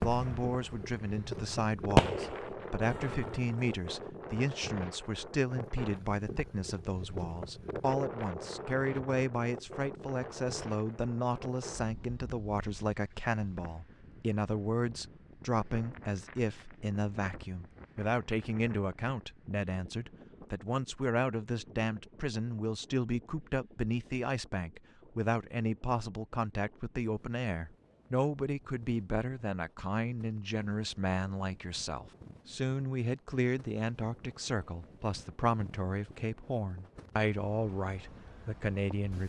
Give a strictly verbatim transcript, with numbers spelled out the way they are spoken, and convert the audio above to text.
Long bores were driven into the side walls, but after fifteen meters, the instruments were still impeded by the thickness of those walls. All at once, carried away by its frightful excess load, the Nautilus sank into the waters like a cannonball. In other words, dropping as if in a vacuum. "Without taking into account," Ned answered, "that once we're out of this damned prison, we'll still be cooped up beneath the ice bank, without any possible contact with the open air." "Nobody could be better than a kind and generous man like yourself." Soon we had cleared the Antarctic Circle, plus the promontory of Cape Horn. "Right, all right," the Canadian replied.